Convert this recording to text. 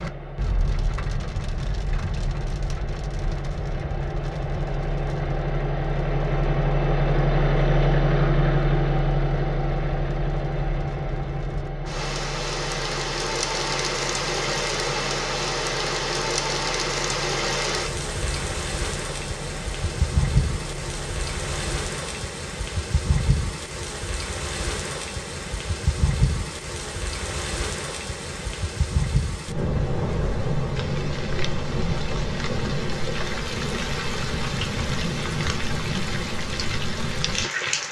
(no speech)